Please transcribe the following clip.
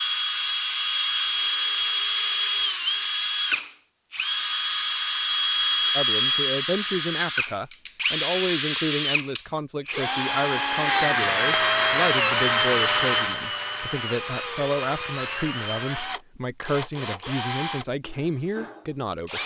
Problems to adventures in Africa, and always including endless conflicts with the Irish constabulary, lighted the big boyish clergyman. To think of it, that fellow, after my treatment of him, my cursing and abusing him since I came here, could not overcome.